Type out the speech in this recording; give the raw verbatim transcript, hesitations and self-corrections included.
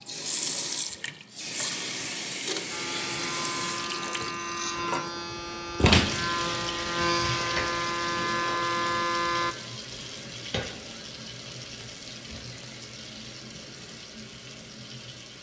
(no speech)